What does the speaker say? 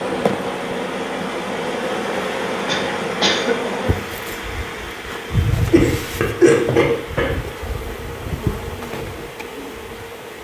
(no speech)